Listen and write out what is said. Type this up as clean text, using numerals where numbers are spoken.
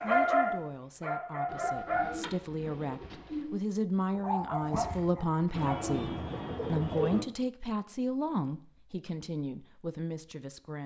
Major Doyle sat opposite, stiffly erect, with his admiring eyes full upon Patsy. "I'm going to take Patsy along," he continued, with a mischievous grin.